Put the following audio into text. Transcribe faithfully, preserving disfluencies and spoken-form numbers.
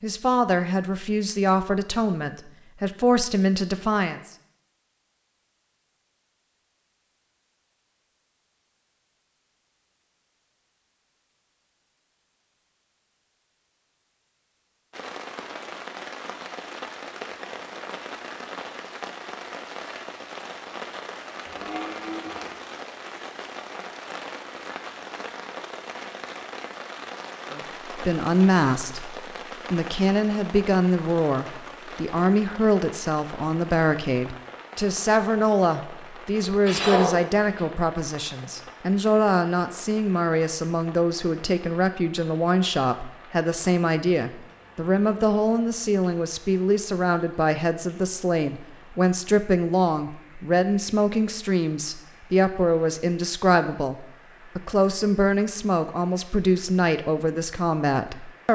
His father had refused the offered atonement, had forced him into defiance. Been unmasked, and the cannon had begun the roar. The army hurled itself on the barricade. To Savonarola, these were as good as identical propositions. Enjolras, not seeing Marius among those who had taken refuge in the wine shop, had the same idea. The rim of the hole in the ceiling was speedily surrounded by heads of the slain, whence dripping long, red and smoking streams. The uproar was indescribable. A close and burning smoke almost produced night over this combat.